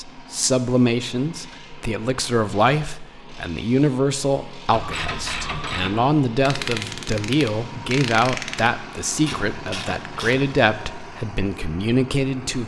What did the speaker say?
sublimations, the elixir of life, and the universal alchemist, and on the death of Delille gave out that the secret of that great adept had been communicated to